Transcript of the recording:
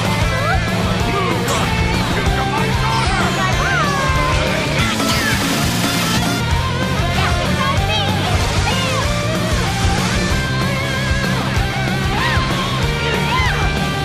(no speech)